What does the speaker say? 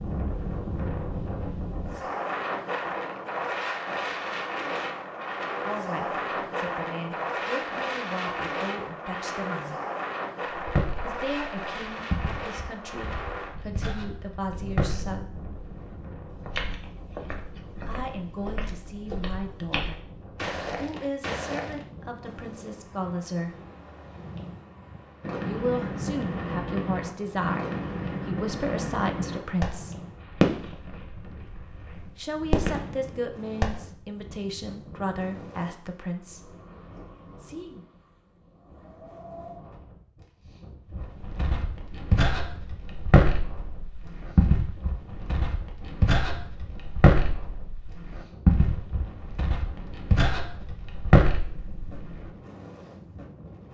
Alright, said the man, let me while I go and fetch the money. Is there a king of this country? Continued the vizier's son. I am going to see my daughter, who is a servant of the Princess Gulizar. You will soon have your heart's desire, he whispered aside to the prince. Shall we accept this good man's invitation, brother? Asked the prince. Si.